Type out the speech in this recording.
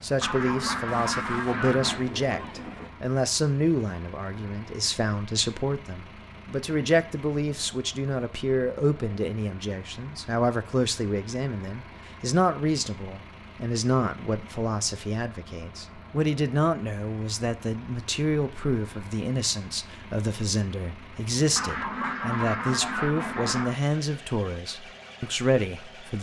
Such beliefs, philosophy will bid us reject, unless some new line of argument is found to support them. But to reject the beliefs which do not appear open to any objections, however closely we examine them, is not reasonable, and is not what philosophy advocates. What he did not know was that the material proof of the innocence of the fazender existed, and that this proof was in the hands of Torres, looks ready